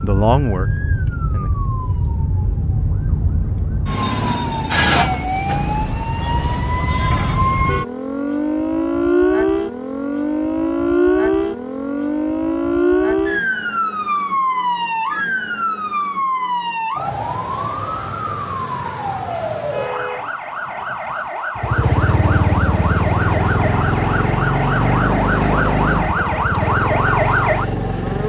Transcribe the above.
the long work.